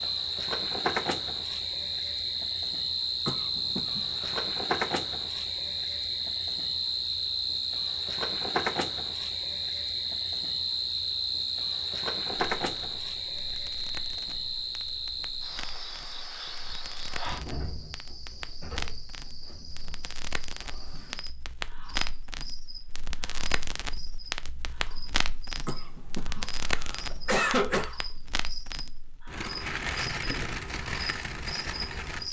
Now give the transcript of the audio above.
(no speech)